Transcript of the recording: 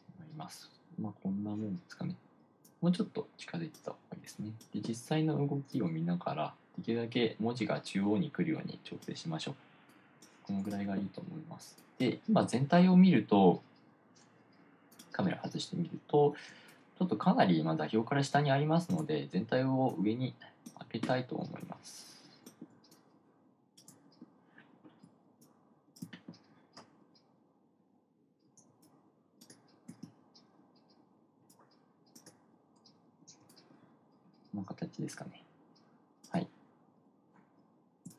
思います。こんなもんですかね。もうちょっと近づいてた方がいいですね。で、実際の動きを見ながら、できるだけ文字が中央に来るように調整しましょう。このぐらいがいいと思います。で、今全体を見ると、カメラ外してみると、ちょっとかなり座標から下にありますので、全体を上に上げたいと思います。この形ですかね。はい。